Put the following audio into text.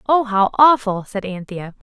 "Oh, how awful," said Anthea.